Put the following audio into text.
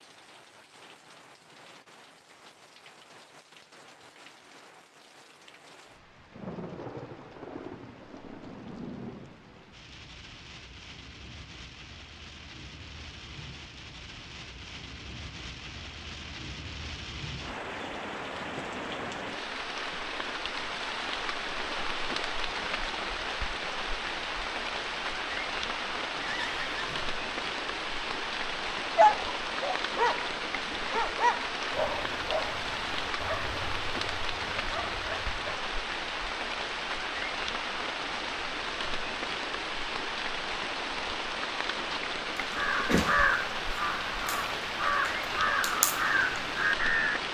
(no speech)